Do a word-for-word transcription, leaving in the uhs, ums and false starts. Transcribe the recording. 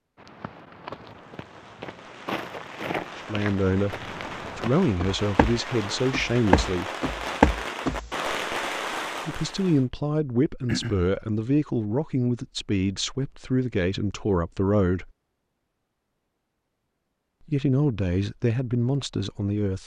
Landowner, throwing herself at his head so shamelessly. It was Tilly implied whip and spur, and the vehicle, rocking with its speed, swept through the gate and tore up the road. Yet in old days there had been monsters on the earth,